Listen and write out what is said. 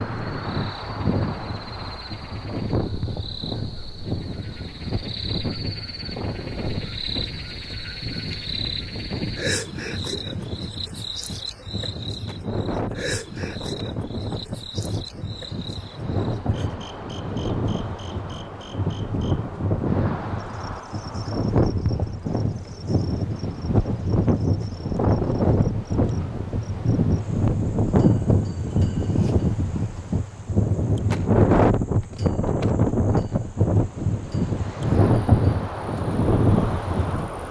(no speech)